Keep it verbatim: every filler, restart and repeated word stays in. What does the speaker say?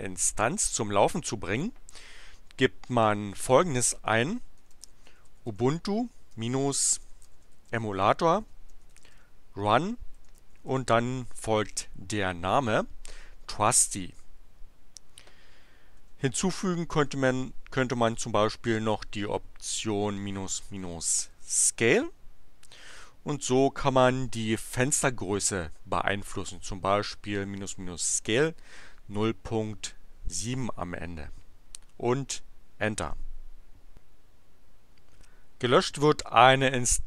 Instanz zum Laufen zu bringen, gibt man Folgendes ein: Ubuntu-Emulator Run und dann folgt der Name Trusty. Hinzufügen könnte man, könnte man zum Beispiel noch die Option minus minus Scale, und so kann man die Fenstergröße beeinflussen, zum Beispiel minus minus Scale null Komma sieben am Ende und Enter. Gelöscht wird eine Instanz